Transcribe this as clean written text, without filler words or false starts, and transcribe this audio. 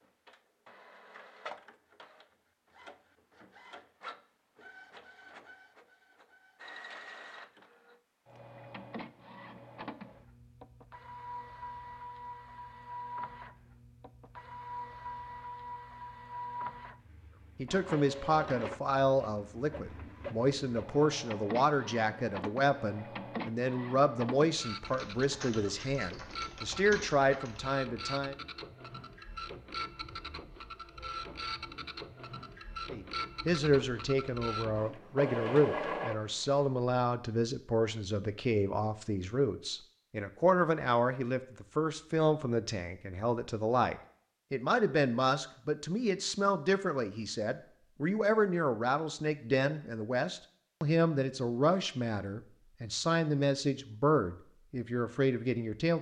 He took from his pocket a phial of liquid, moistened a portion of the water jacket of the weapon, and then rubbed the moistened part briskly with his hand. The steer tried from time to time. Visitors are taken over our regular route and are seldom allowed to visit portions of the cave off these routes. In a quarter of an hour, he lifted the first film from the tank and held it to the light. "It might have been musk, but to me it smelled differently," he said. "Were you ever near a rattlesnake den in the West?" Tell him that it's a rush matter and sign the message bird if you're afraid of getting your tail